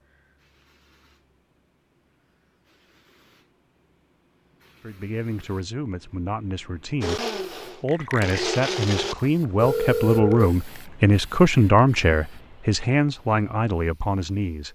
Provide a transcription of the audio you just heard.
Beginning to resume its monotonous routine, old Grannis sat in his clean, well-kept little room, in his cushioned armchair, his hands lying idly upon his knees.